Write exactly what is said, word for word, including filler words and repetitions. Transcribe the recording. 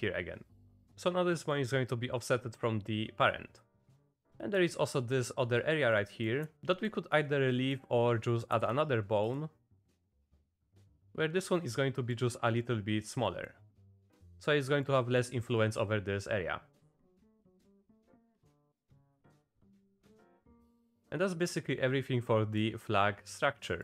here again. So now this one is going to be offsetted from the parent. And there is also this other area right here that we could either leave or just add another bone, where this one is going to be just a little bit smaller. So it's going to have less influence over this area. And that's basically everything for the flag structure.